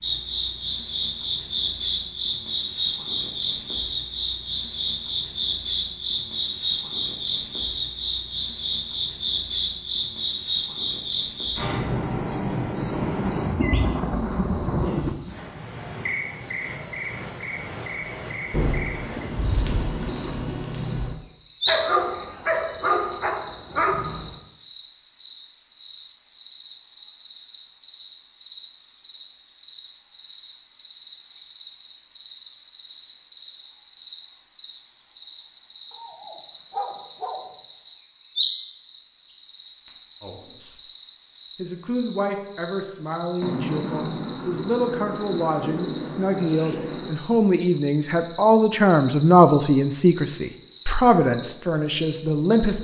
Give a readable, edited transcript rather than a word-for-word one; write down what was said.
His included wife ever smiling and cheerful, his little comfortable lodgings, snug meals, and homely evenings had all the charms of novelty and secrecy. Providence furnishes the limpest